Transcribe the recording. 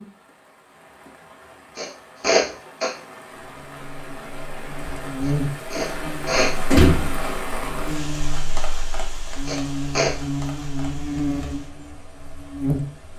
(no speech)